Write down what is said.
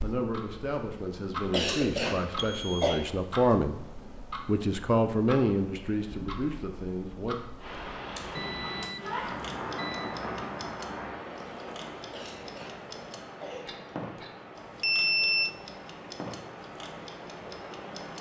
The number of establishments has been increased by specialization of farming, which has called for many industries to produce the things